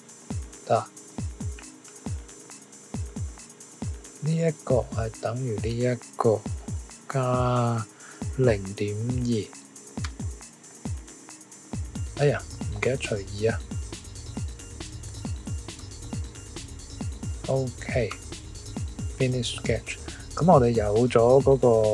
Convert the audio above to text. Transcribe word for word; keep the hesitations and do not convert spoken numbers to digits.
得，呢一個係等於呢一個加零點二。哎呀，唔記得除二啊。OK，finish sketch。咁我哋有咗嗰個